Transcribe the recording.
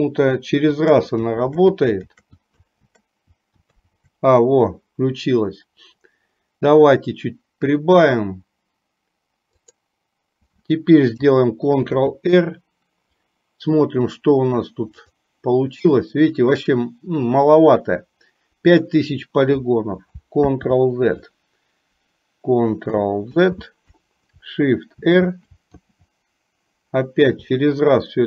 Через раз она работает. Во, включилась. Давайте чуть прибавим. Теперь сделаем Ctrl-R. Смотрим, что у нас тут получилось. Видите, вообще маловато. 5000 полигонов. Ctrl-Z. Ctrl-Z. Shift-R. Опять через раз все